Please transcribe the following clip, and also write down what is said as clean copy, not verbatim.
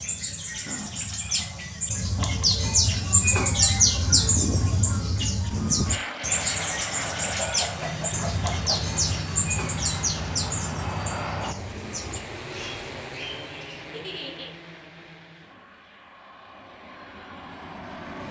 (no speech)